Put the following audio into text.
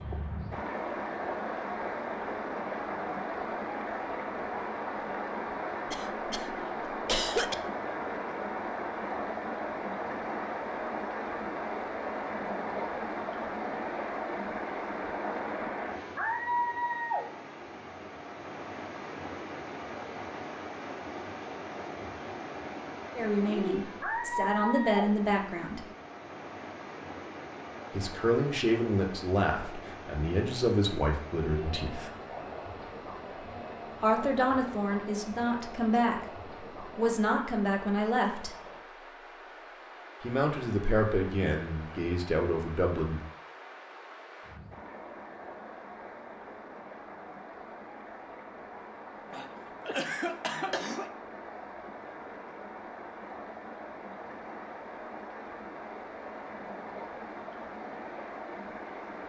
Remaining sat on the bed in the background. His curling, shaven lips laughed, and the edges of his wife's glittering teeth. Arthur Donnithorne is not come back. Was not come back when I left. He mounted to the parapet again and gazed out over Dublin.